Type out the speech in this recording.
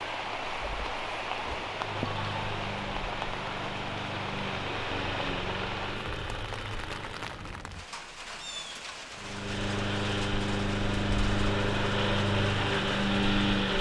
(no speech)